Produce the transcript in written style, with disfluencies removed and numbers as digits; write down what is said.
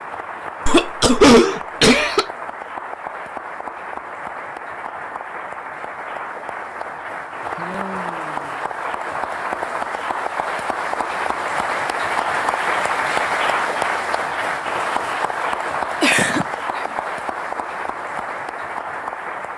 (no speech)